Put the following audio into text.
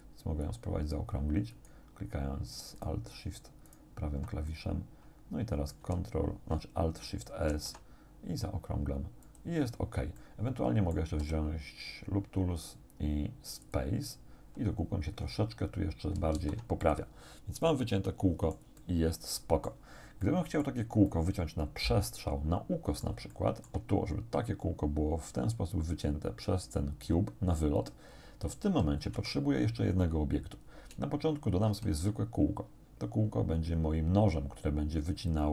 Więc mogę ją spróbować zaokrąglić, klikając Alt-Shift prawym klawiszem. No i teraz Alt-Shift-S i zaokrąglam. I jest OK. Ewentualnie mogę jeszcze wziąć Loop Tools i Space i to kółko mi się troszeczkę tu jeszcze bardziej poprawia. Więc mam wycięte kółko i jest spoko. Gdybym chciał takie kółko wyciąć na przestrzał, na ukos na przykład, o tu, żeby takie kółko było w ten sposób wycięte przez ten cube na wylot, to w tym momencie potrzebuję jeszcze jednego obiektu. Na początku dodam sobie zwykłe kółko. To kółko będzie moim nożem, które będzie wycinało